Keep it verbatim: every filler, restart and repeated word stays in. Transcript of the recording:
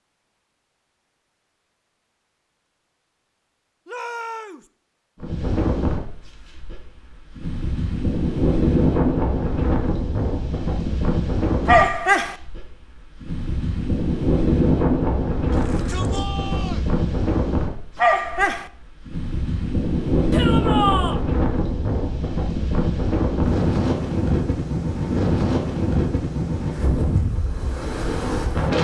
(no speech)